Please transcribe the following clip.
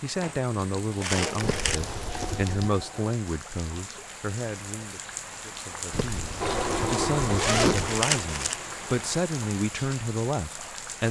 She sat down on the little bank opposite, in her most languid pose, her head leaned against the tips of her fingers. The sun was near the horizon, but suddenly we turned to the left,